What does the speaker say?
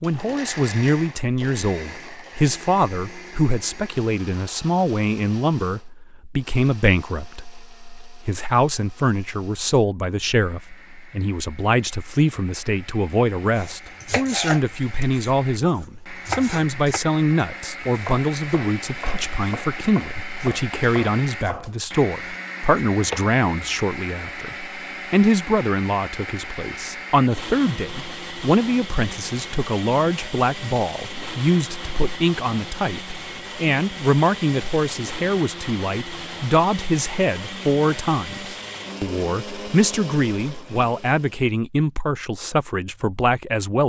When Horace was nearly 10 years old, his father, who had speculated in a small way in lumber, became a bankrupt. His house and furniture were sold by the sheriff, and he was obliged to flee from the state to avoid arrest. Horace earned a few pennies all his own, sometimes by selling nuts or bundles of the roots of pitch pine for kindling, which he carried on his back to the store. Partner was drowned shortly after, and his brother-in-law took his place. On the third day, one of the apprentices took a large black ball, used to put ink on the type, and, remarking that Horace's hair was too light, daubed his head 4 times. Mr. Greeley, while advocating impartial suffrage for black as well